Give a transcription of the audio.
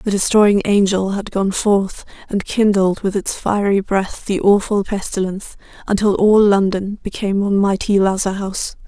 The destroying angel had gone forth and kindled with its fiery breath the awful pestilence, until all London became one mighty Lazar house.